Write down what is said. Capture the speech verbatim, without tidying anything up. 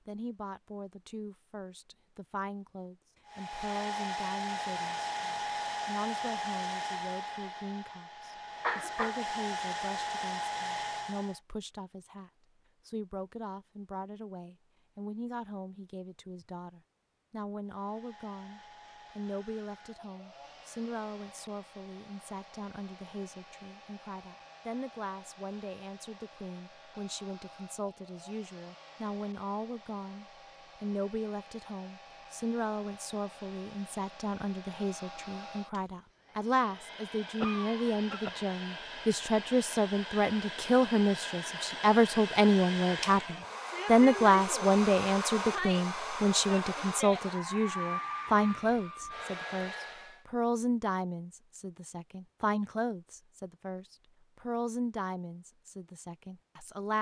Then he bought for the two first the fine clothes, and pearls and diamonds glitters. And on his way home as he rode through a green copse, a sprig of hazel brushed against him and almost pushed off his hat. So he broke it off and brought it away, and when he got home he gave it to his daughter. Now when all were gone, and nobody left at home, Cinderella went sorrowfully and sat down under the hazel tree and cried out. Then the glass one day answered the queen when she went to consult it as usual. Now when all were gone, and nobody left at home, Cinderella went sorrowfully and sat down under the hazel tree and cried out. At last, as they drew near the end of the journey, this treacherous servant threatened to kill her mistress if she ever told anyone where it happened. Then the glass one day answered the queen when she went to consult it as usual. Fine clothes, said the first. Pearls and diamonds, said the second. Fine clothes, said the first. Pearls and diamonds, said the second. Alas,